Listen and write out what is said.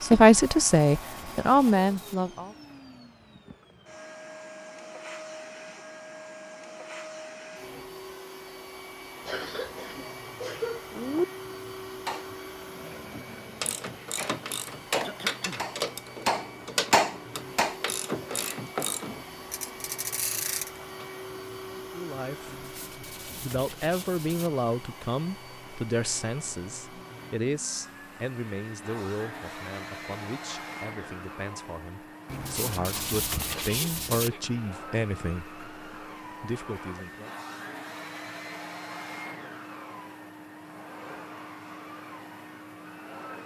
Suffice it to say that all men love all. Life without ever being allowed to come to their senses. It is and remains the will of man upon which everything depends for him. So hard to attain or achieve anything. Difficulties in